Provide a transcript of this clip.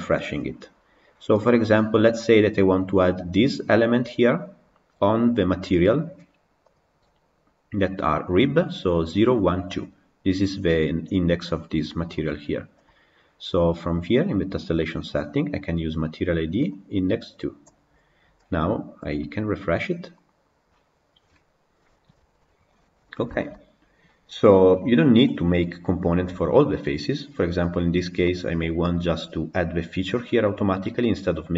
refreshing it. So for example, let's say that I want to add this element here on the material that are rib, so 0, 1, 2. This is the index of this material here. So from here in the Tastelation setting, I can use material ID index 2. Now I can refresh it. Okay. So you don't need to make component for all the faces. For example, in this case, I may want just to add the feature here automatically instead of